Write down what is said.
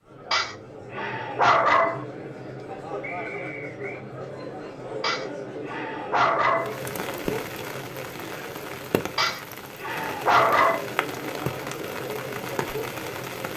(no speech)